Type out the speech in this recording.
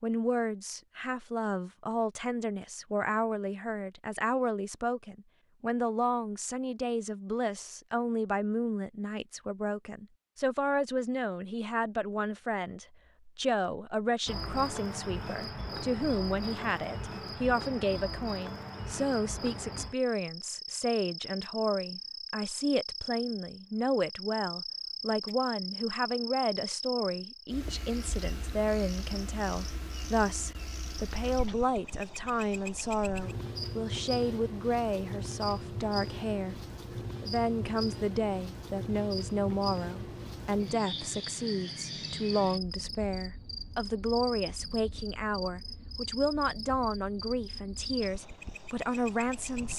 when words, half love, all tenderness, were hourly heard, as hourly spoken, when the long, sunny days of bliss only by moonlit nights were broken. So far as was known, he had but one friend, Joe, a wretched crossing sweeper, to whom, when he had it, he often gave a coin. So speaks experience, sage and hoary. I see it plainly, know it well, like one who, having read a story, each incident therein can tell. Thus, the pale blight of time and sorrow will shade with grey her soft dark hair. Then comes the day that knows no morrow, and death succeeds to long despair. Of the glorious waking hour, which will not dawn on grief and tears, but on a ransomed